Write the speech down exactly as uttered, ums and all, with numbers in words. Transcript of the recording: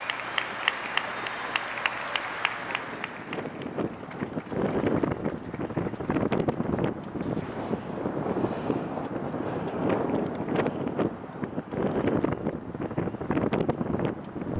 (no speech)